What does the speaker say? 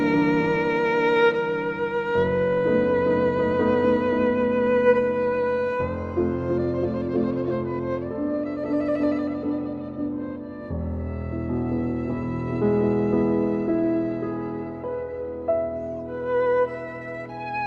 (no speech)